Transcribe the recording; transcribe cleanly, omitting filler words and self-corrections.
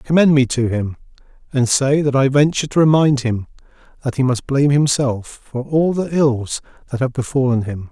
Commend me to him, and say that I venture to remind him that he must blame himself for all the ills that have befallen him.